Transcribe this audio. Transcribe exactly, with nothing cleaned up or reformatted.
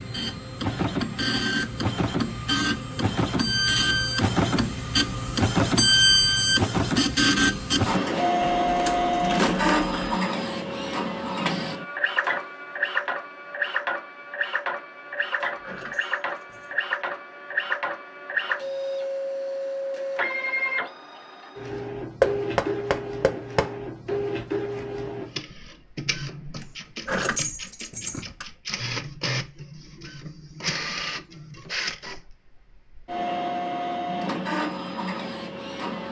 (no speech)